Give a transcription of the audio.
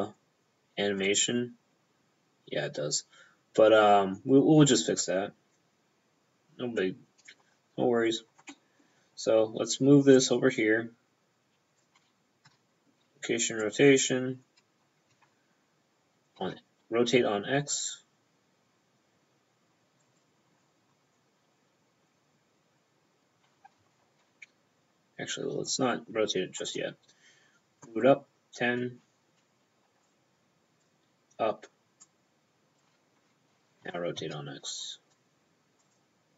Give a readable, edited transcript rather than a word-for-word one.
animation. Yeah, it does. But we'll just fix that. No worries. So let's move this over here. Location rotation. Rotate on X. Actually, let's not rotate it just yet. Move it up 10. Up. Now rotate on X.